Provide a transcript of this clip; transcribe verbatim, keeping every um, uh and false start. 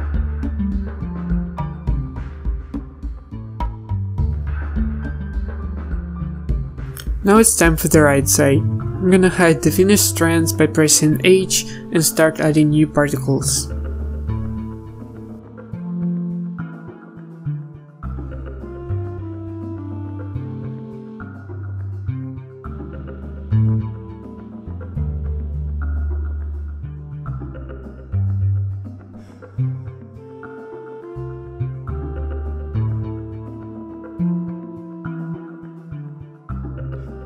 Now it's time for the right side. I'm gonna hide the finished strands by pressing H and start adding new particles.